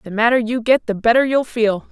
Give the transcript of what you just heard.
The madder you get, the better you'll feel.